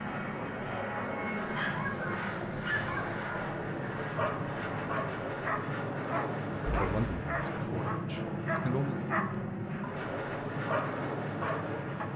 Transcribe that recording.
London has before H, and only